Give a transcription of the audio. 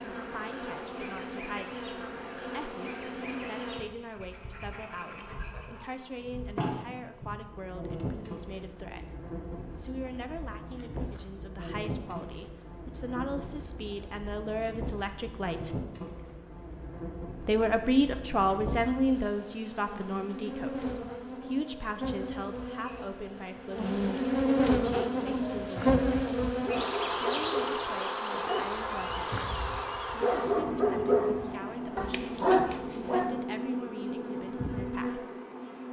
was a fine catch, but not surprising. In essence, these nets stayed in our wake for several hours, incarcerating an entire aquatic world in prisons made of thread. So we were never lacking in provisions of the highest quality, which the Nautilus's speed and the allure of its electric light. They were a breed of trawl resembling those used off the Normandy coast. Huge pouches held half open by a floating engine, with a chain placed through the lower portion. Sailing in this way can inspire love making. The resulting receptacles scoured the ocean floor and blended every marine exhibit in their path.